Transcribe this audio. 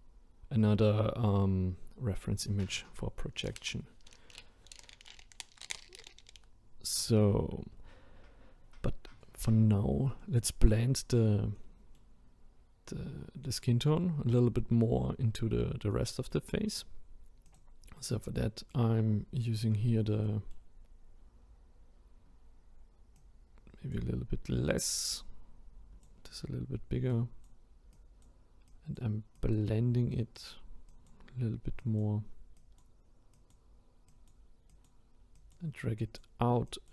another reference image for projection. So, but for now, let's blend the skin tone a little bit more into the rest of the face. So for that, I'm using here maybe a little bit less, this a little bit bigger, and I'm blending it a little bit more and drag it out